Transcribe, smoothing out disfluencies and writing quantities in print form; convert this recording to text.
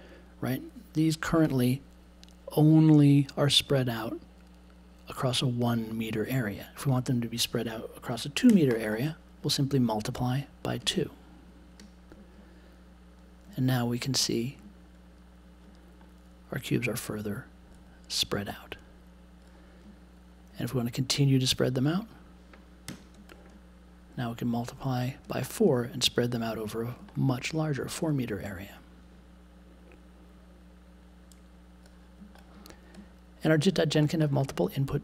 right? These currently only are spread out across a 1 meter area. If we want them to be spread out across a 2 meter area, we'll simply multiply by 2. And now we can see our cubes are further spread out. And if we want to continue to spread them out, now we can multiply by 4 and spread them out over a much larger 4 meter area. And our JIT.gen can have multiple input